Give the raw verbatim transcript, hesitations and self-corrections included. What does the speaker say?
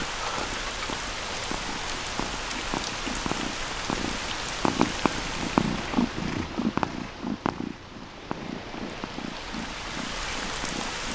(no speech)